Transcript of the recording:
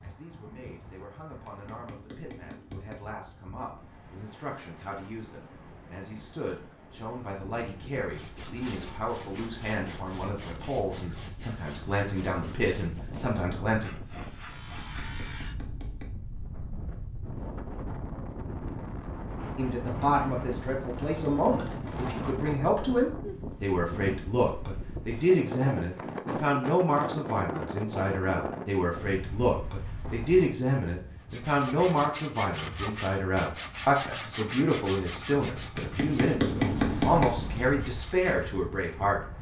As these were made, they were hung upon an arm of the pitman who had last come up, with instructions how to use them, and as he stood, shown by the light he carried, leaning his powerful loose hand upon one of the poles, and sometimes glancing down the pit, and sometimes glancing... ...aimed at the bottom of this dreadful place a moment, if you could bring help to him? They were afraid to look, but they did examine it, and found no marks of violence inside or out. They were afraid to look, but they did examine it, and found no marks of violence inside or out. Russia, so beautiful in its stillness, but a few minutes ago, almost carried despair to her brave heart.